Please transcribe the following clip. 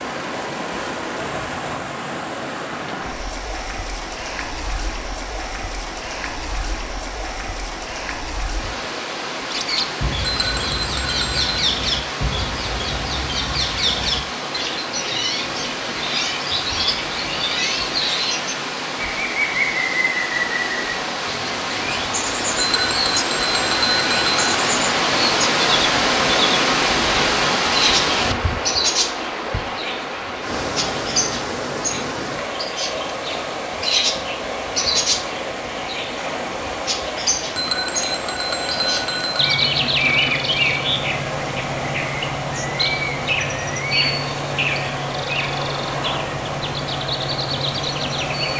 (no speech)